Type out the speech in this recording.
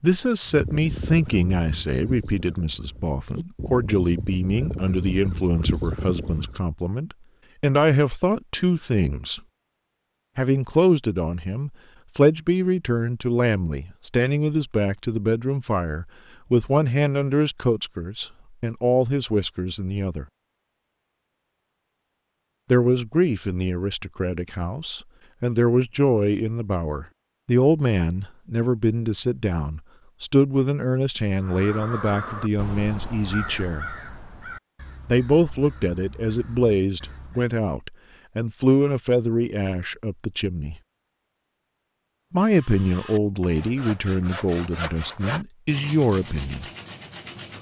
"This has set me thinking, I say," repeated Mrs. Boffin, cordially beaming under the influence of her husband's compliment. "And I have thought two things." Having closed it on him, Fledgeby returned to Lamley, standing with his back to the bedroom fire, with one hand under his coat skirts, and all his whiskers in the other. There was grief in the aristocratic house, and there was joy in the bower. The old man, never bidden to sit down, stood with an earnest hand laid on the back of the young man's easy chair. They both looked at it as it blazed, went out, and flew in a feathery ash up the chimney. "My opinion, old lady," returned the Golden Dustman, "is your opinion."